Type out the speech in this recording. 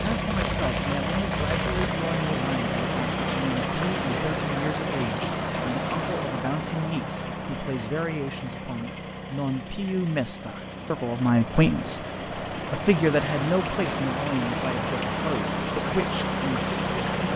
As for myself, I have only gradually grown resigned to the fact that between a few and 13 years of age, I am the uncle of a bouncing niece who plays variations upon "Non più mesta" in the circle of my acquaintance, a figure that had no place in the volume which I have just closed, but which, in 6 weeks'